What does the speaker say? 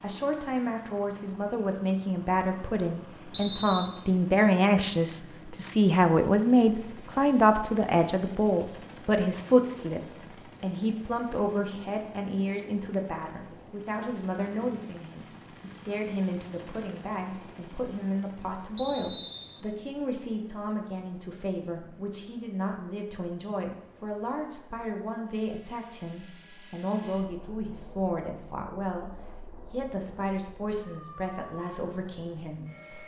A short time afterwards his mother was making a battered pudding, and Tom, being very anxious to see how it was made, climbed up to the edge of the bowl, but his foot slipped, and he plumped over head and ears into the batter, without his mother noticing him, who scared him into the pudding bag and put him in the pot to boil. The king received Tom again into favor, which he did not live to enjoy, for a large spider one day attacked him, and although he drew his sword and fought well, yet the spider's poisonous breath at last overcame him,